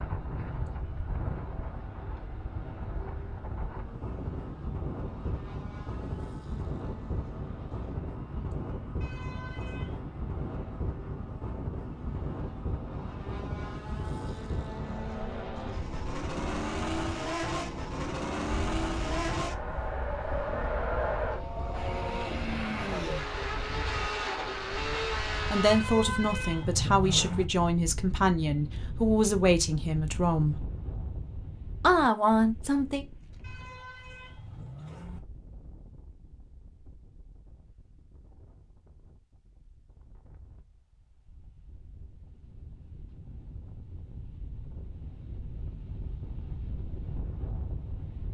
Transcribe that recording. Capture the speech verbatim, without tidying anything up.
And then thought of nothing but how he should rejoin his companion, who was awaiting him at Rome. I want something.